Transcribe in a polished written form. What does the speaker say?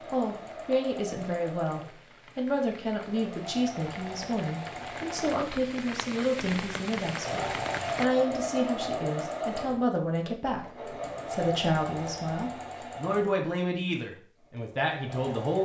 "Oh, Granny isn't very well, and Mother cannot leave the cheese making this morning, and so I'm taking her some little dainties in a basket, and I am to see how she is, and tell Mother when I get back," said the child with a smile. "Nor do I blame it either," and with that he told the whole